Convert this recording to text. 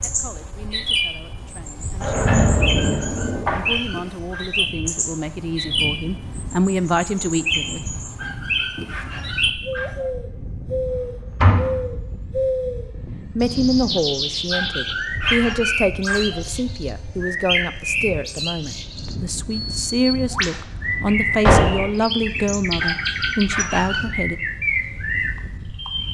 At college, we meet a fellow at the train and pull him on to all the little things that will make it easy for him, and we invite him to eat quickly. Met him in the hall as she entered. He had just taken leave of Sepia, who was going up the stair at the moment. The sweet, serious look on the face of your lovely girl mother when she bowed her head